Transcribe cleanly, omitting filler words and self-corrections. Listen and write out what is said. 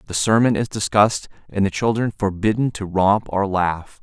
The sermon is discussed, and the children forbidden to romp or laugh.